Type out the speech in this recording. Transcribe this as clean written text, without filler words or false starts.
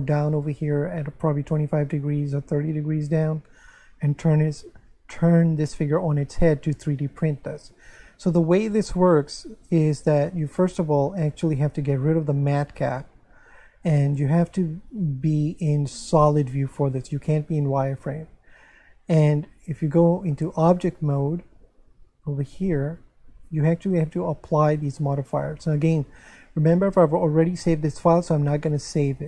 down over here at probably 25 degrees or 30 degrees down and turn this figure on its head to 3D print this. So the way this works is that you first of all actually have to get rid of the matte cap, and you have to be in solid view for this. You can't be in wireframe. And if you go into object mode over here, you actually have to apply these modifiers. So again, remember, if I've already saved this file, so I'm not going to save it.